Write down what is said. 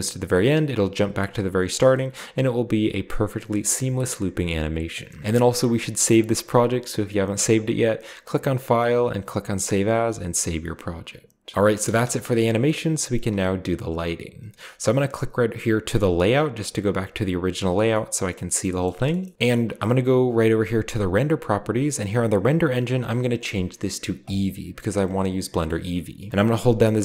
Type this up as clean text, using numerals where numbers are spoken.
to the very end, it'll jump back to the very starting, and it will be a perfectly seamless looping animation. And then also we should save this project, so if you haven't saved it yet, click on File and click on Save As and save your project. Alright, so that's it for the animation, so we can now do the lighting. So I'm going to click right here to the layout just to go back to the original layout so I can see the whole thing. And I'm going to go right over here to the render properties, and here on the render engine, I'm going to change this to Eevee because I want to use Blender Eevee. And I'm going to hold down the